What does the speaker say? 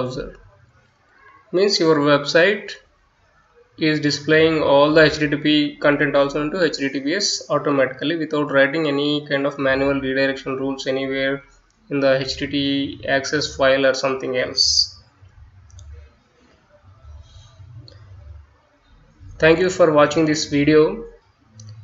browser. Means your website is displaying all the HTTP content also into HTTPS automatically without writing any kind of manual redirection rules anywhere in the HTTP access file or something else. Thank you for watching this video.